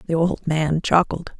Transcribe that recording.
The old man chuckled.